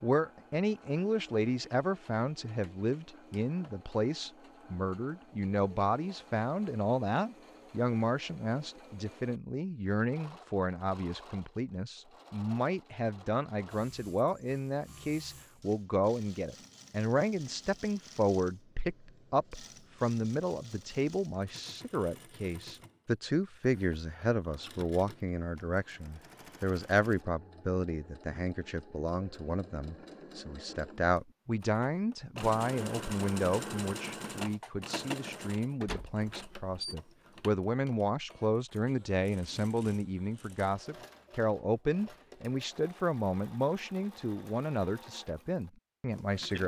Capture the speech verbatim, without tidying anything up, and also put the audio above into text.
Were any English ladies ever found to have lived in the place murdered? You know, bodies found and all that? Young Martian asked, diffidently, yearning for an obvious completeness. Might have done, I grunted. Well, in that case, we'll go and get it. And Rangan, stepping forward, picked up from the middle of the table my cigarette case. The two figures ahead of us were walking in our direction. There was every probability that the handkerchief belonged to one of them, so we stepped out. We dined by an open window from which we could see the stream with the planks across it, where the women washed clothes during the day and assembled in the evening for gossip. Carol opened, and we stood for a moment, motioning to one another to step in. At my cigarette